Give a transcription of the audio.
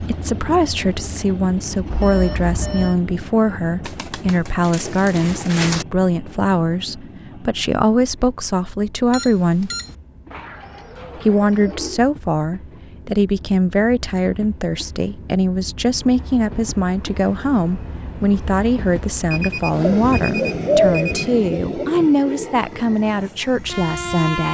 It surprised her to see one so poorly dressed kneeling before her, in her palace gardens among the brilliant flowers, but she always spoke softly to everyone. He wandered so far that he became very tired and thirsty, and he was just making up his mind to go home when he thought he heard the sound of falling water. Turn 2. I noticed that coming out of church last Sunday.